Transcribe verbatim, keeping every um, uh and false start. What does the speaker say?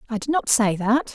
I did not say that.